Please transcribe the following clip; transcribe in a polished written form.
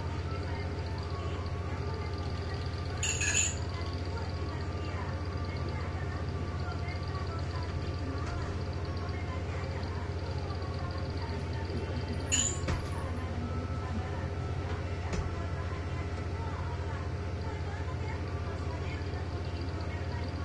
(no speech)